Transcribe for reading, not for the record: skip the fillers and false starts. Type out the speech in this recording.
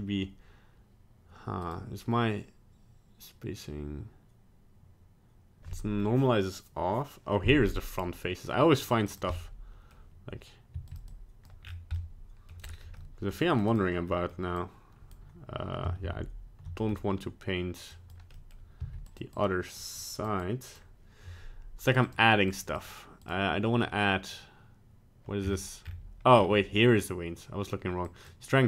be is my spacing, it normalizes off. Oh, here is the front faces. I always find stuff like, the thing I'm wondering about now, yeah, I don't want to paint the other side. It's like I'm adding stuff. I don't want to add, what is this? Oh wait, here is the veins. I was looking wrong. It's trying